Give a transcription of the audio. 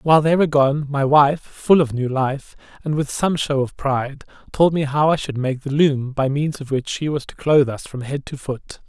While they were gone, my wife, full of new life, and with some show of pride, told me how I should make the loom by means of which she was to clothe us from head to foot.